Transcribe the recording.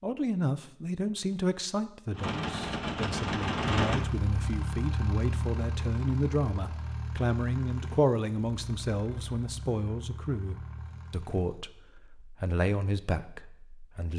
Oddly enough, they don't seem to excite the dogs. They simply alight within a few feet and wait for their turn in the drama, clamouring and quarrelling amongst themselves when the spoils accrue. The quart, and lay on his back, and